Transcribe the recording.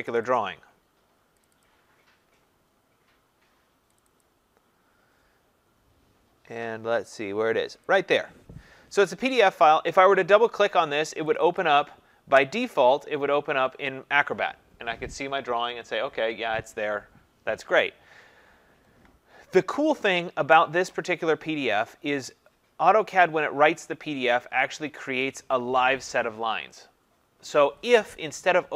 particular drawing. And let's see where it is. Right there. So it's a PDF file. If I were to double click on this, it would open up, by default, it would open up in Acrobat. And I could see my drawing and say, okay, yeah, it's there. That's great. The cool thing about this particular PDF is AutoCAD, when it writes the PDF, actually creates a live set of lines. So if instead of